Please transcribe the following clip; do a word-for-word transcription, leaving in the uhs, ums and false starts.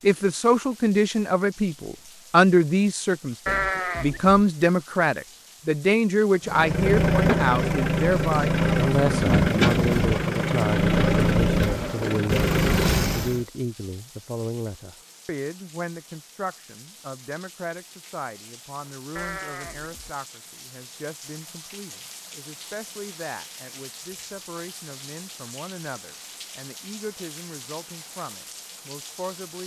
If the social condition of a people, under these circumstances, becomes democratic, the danger which I here point out is thereby... On their side, the mother-in-law for the child to the window to read eagerly the following letter. Period when the construction of democratic society upon the ruins of an aristocracy has just been completed is especially that at which this separation of men from one another and the egotism resulting from it most forcibly